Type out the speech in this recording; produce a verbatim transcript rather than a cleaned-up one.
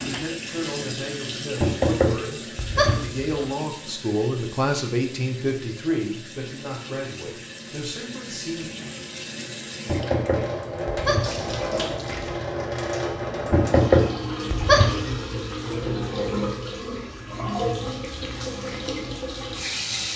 Lieutenant Colonel Nathaniel Smith Woodward attended Yale Law School in the class of eighteen fifty-three, but did not graduate. Now, Sigfrid seemed...